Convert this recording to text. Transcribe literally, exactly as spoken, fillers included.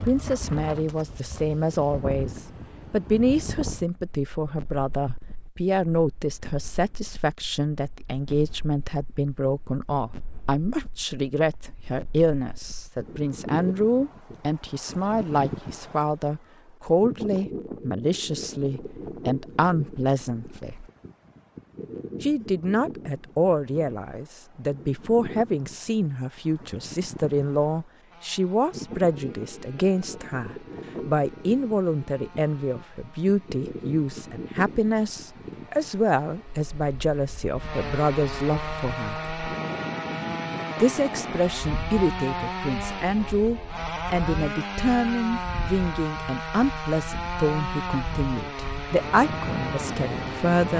Princess Mary was the same as always, but beneath her sympathy for her brother, Pierre noticed her satisfaction that the engagement had been broken off. "I much regret her illness," said Prince Andrew, and he smiled like his father, coldly, maliciously, and unpleasantly. He did not at all realize that before having seen her future sister-in-law, she was prejudiced against her by involuntary envy of her beauty, youth, and happiness, as well as by jealousy of her brother's love for her. This expression irritated Prince Andrew, and in a determined, ringing, and unpleasant tone he continued. The icon was carried further